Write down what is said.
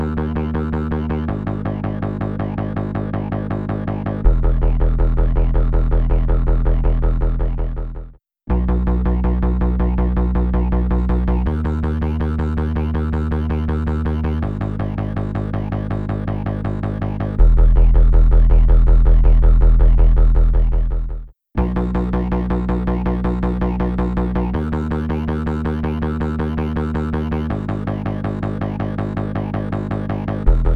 (no speech)